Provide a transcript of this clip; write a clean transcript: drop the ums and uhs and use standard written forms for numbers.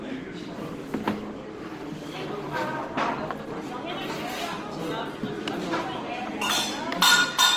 (no speech)